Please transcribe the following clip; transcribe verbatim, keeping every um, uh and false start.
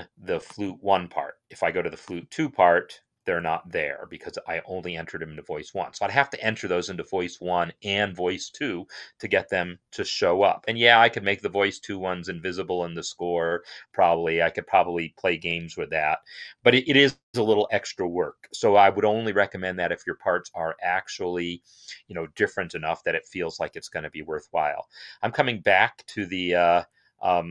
the flute one part. If I go to the flute two part, they're not there because I only entered them into voice one. So I'd have to enter those into voice one and voice two to get them to show up. And yeah, I could make the voice two ones invisible in the score. Probably, I could probably play games with that, but it, it is a little extra work. So I would only recommend that if your parts are actually, you know, different enough that it feels like it's going to be worthwhile. I'm coming back to the, uh, um,